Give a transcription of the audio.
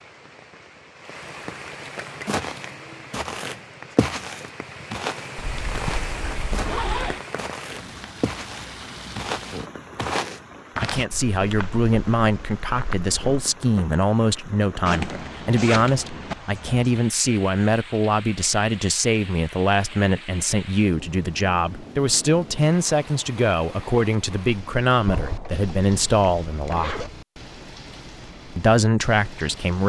I can't see how your brilliant mind concocted this whole scheme in almost no time. And to be honest, I can't even see why Medical Lobby decided to save me at the last minute and sent you to do the job. There was still 10 seconds to go, according to the big chronometer that had been installed in the lock. A dozen tractors came